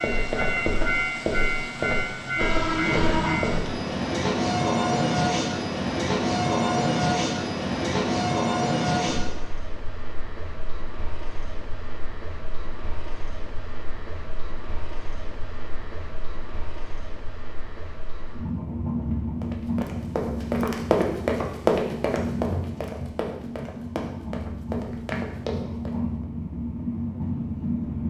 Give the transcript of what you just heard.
(no speech)